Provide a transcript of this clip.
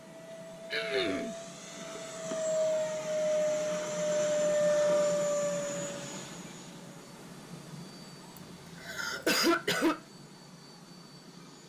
(no speech)